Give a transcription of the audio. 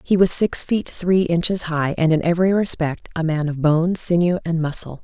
He was 6 feet 3 inches high and in every respect a man of bone, sinew, and muscle.